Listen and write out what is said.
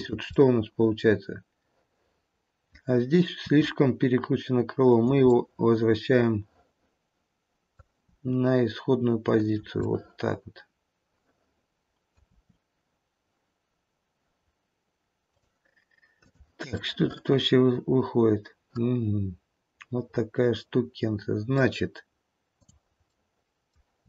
Вот что у нас получается. А здесь слишком перекручено крыло. Мы его возвращаем на исходную позицию. Вот так вот. Так, что тут вообще выходит? Вот такая штукенция. Значит,